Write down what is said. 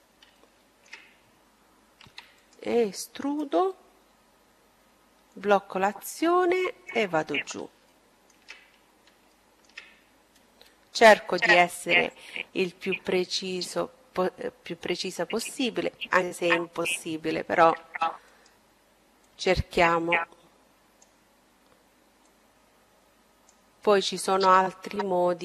estrudo, blocco l'azione e vado giù. Cerco di essere il più precisa possibile, anche se è impossibile, però cerchiamo. Poi ci sono altri modi